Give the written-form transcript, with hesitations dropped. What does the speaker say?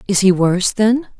Is he worse then?